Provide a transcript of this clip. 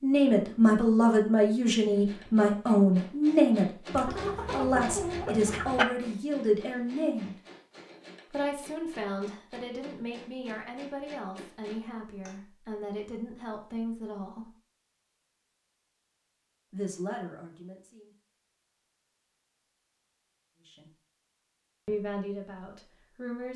Name it, my beloved, my Eugenie, my own, name it, but, alas, it is already yielded ere named. But I soon found that it didn't make me or anybody else any happier, and that it didn't help things at all. This latter argument seemed to be bandied about. Rumors